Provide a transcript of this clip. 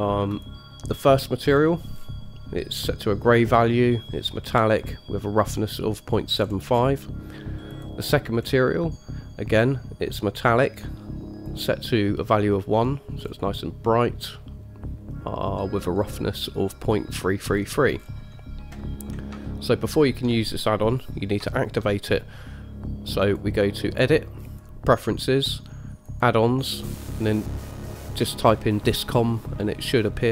The first material, it's set to a grey value, it's metallic with a roughness of 0.75. The second material, again, it's metallic, set to a value of 1, so it's nice and bright, with a roughness of 0.333. So before you can use this add-on, you need to activate it. So we go to Edit, Preferences, Add-ons, and then just type in Discom and it should appear.